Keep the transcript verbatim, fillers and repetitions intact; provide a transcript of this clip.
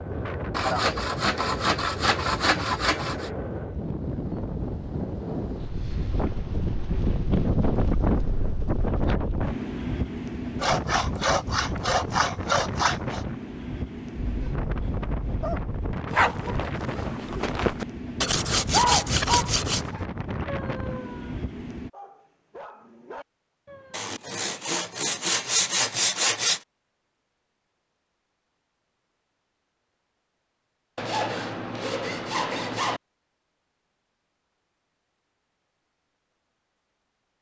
(no speech)